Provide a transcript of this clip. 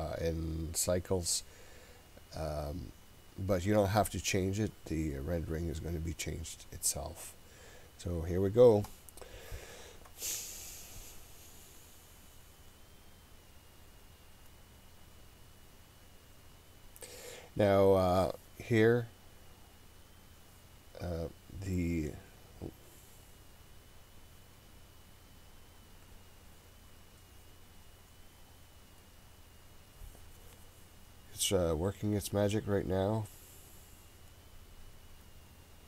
in cycles, but you don't have to change it. The rendering is going to be changed itself. So here we go. Now here it's working its magic right now.